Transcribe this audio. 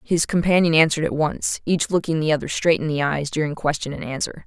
His companion answered at once, each looking the other straight in the eyes during question and answer.